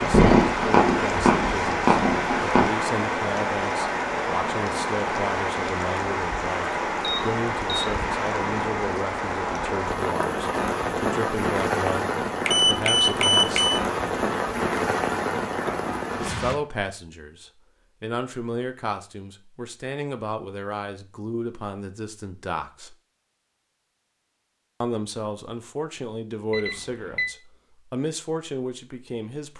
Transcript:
Policing paragraphs, watching the slow progress of the language of life, bringing to the surface all the miserable refuse of the turbid waters, the dripping black mud, perhaps at last. His fellow passengers, in unfamiliar costumes, were standing about with their eyes glued upon the distant docks. They found themselves unfortunately devoid of cigarettes, a misfortune which it became his